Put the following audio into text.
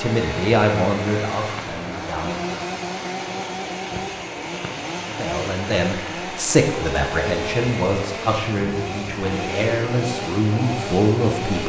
前面的AI monitor up and down. And then, sick with apprehension, was ushered into an airless room full of people.